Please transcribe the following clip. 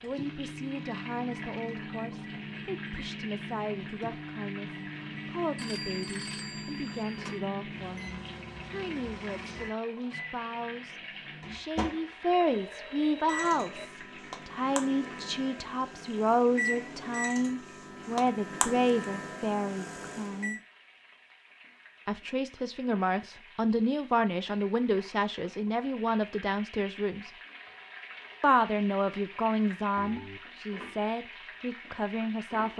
When he proceeded to harness the old horse, they pushed him aside with rough kindness, called him a baby, and began to do it all for him. Tiny woods below whose boughs shady fairies weave a house. Tiny treetops rose with time, where the braver fairies climb. I've traced his finger marks on the new varnish on the window sashes in every one of the downstairs rooms. "Father know of your goings-on," she said, recovering herself